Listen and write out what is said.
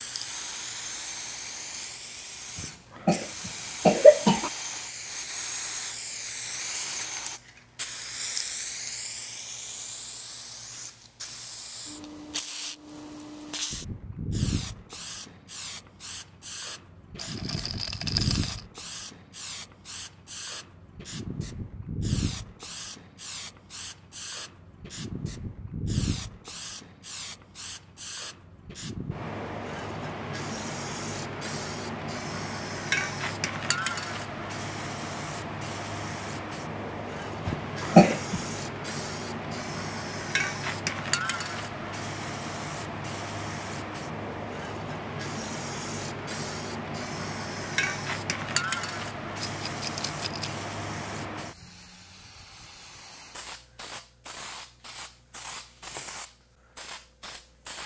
(no speech)